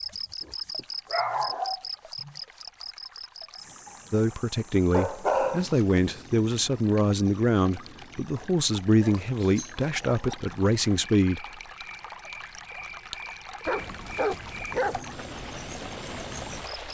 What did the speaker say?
Though protectingly, as they went, there was a sudden rise in the ground, but the horses, breathing heavily, dashed up it at racing speed.